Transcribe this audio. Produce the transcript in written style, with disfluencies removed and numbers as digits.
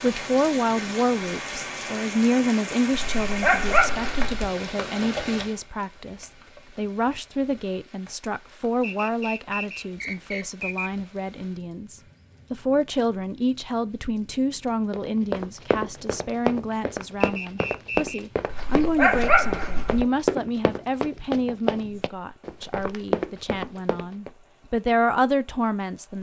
with 4 wild war whoops, or as near them as English children could be expected to go without any previous practice, they rushed through the gate and struck 4 warlike attitudes in face of the line of red Indians. The 4 children each held between 2 strong little Indians cast despairing glances round them. "Pussy, I'm going to break something, and you must let me have every penny of money you've got," the chant went on. "But there are other torments than